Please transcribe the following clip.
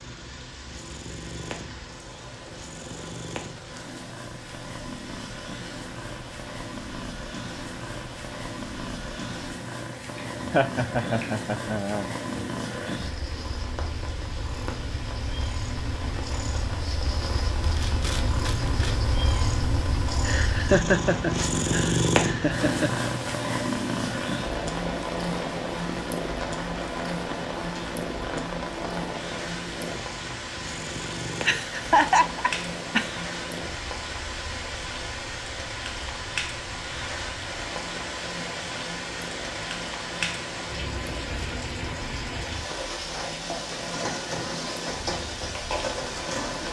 (no speech)